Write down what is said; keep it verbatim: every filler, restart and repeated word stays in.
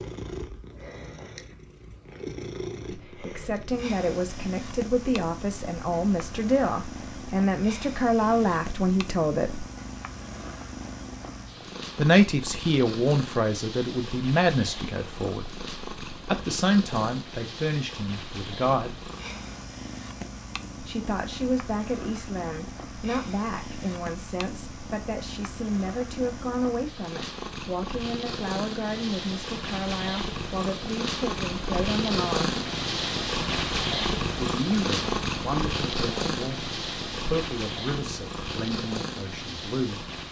accepting that it was connected with the office and old Mister Dill, and that Mister Carlyle laughed when he told it. The natives here warned Fraser that it would be madness to go forward. At the same time, they furnished him with a guide. She thought she was back at East Lynne, not back in one sense, but that she seemed never to have gone away from it, walking in the flower garden with Mister Carlyle while the three children played on the lawn. With near river, one little purple wall, purple of river sea blending with ocean blue,